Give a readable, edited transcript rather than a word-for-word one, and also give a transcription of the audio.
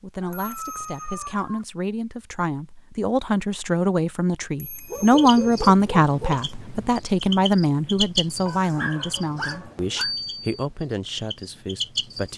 With an elastic step, his countenance radiant of triumph, the old hunter strode away from the tree, no longer upon the cattle path, but that taken by the man who had been so violently dismounted. He opened and shut his fist, but